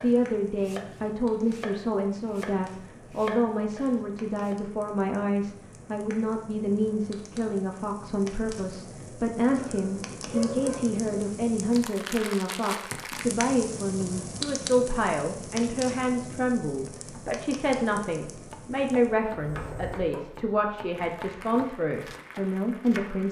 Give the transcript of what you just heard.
The other day, I told Mr. So-and-so that, although my son were to die before my eyes, I would not be the means of killing a fox on purpose, but asked him, in case he heard of any hunter killing a fox, to buy it for me. She was still pale, and her hands trembled, but she said nothing, made no reference, at least, to what she had just gone through. The mill and the prince